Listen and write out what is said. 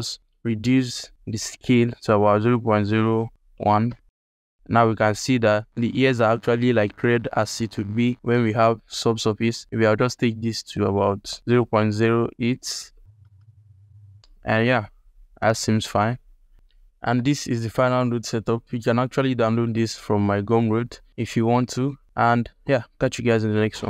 reduce the scale to about 0.01. Now we can see that the ears are actually like red as it would be when we have subsurface. Maybe I'll just take this to about 0.08. And yeah, that seems fine. And this is the final Node setup. You can actually download this from my Gumroad if you want to. And yeah, catch you guys in the next one.